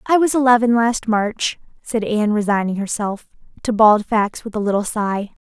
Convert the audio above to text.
"I was 11 last March," said Anne, resigning herself to bald facts with a little sigh.